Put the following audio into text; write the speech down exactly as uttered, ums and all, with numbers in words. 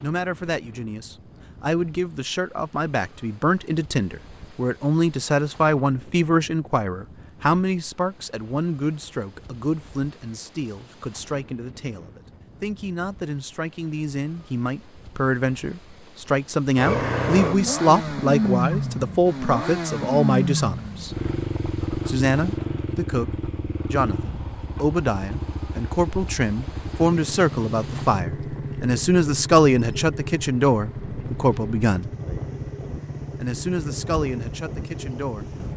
No matter for that, Eugenius. I would give the shirt off my back to be burnt into tinder, were it only to satisfy one feverish inquirer, how many sparks at one good stroke a good flint and steel could strike into the tail of it. Think ye not that in striking these in, he might, peradventure, strike something out? Leave we sloth, likewise, to the full profits of all my dishonours. Susanna, the cook, Jonathan, Obadiah, and Corporal Trim formed a circle about the fire, and as soon as the scullion had shut the kitchen door, the corporal begun. And as soon as the scullion had shut the kitchen door,